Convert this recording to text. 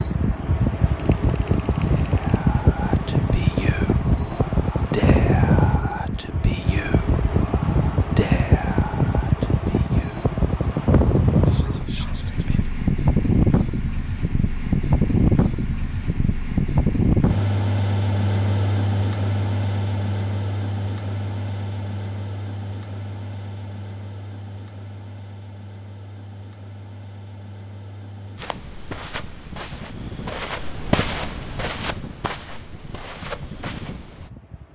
to be you. Dare to be you. Dare to be you.